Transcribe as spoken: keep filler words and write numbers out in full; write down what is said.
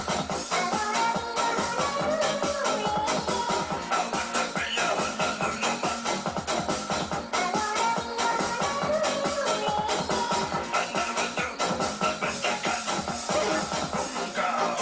(no speech)